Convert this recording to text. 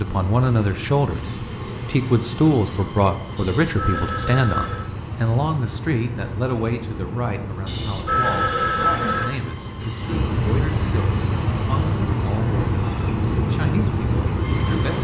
upon one another's shoulders. Teakwood stools were brought for the richer people to stand on. And along the street that led away to the right around the palace wall, Miss Amos could see embroidered silks hung all over. Chinese people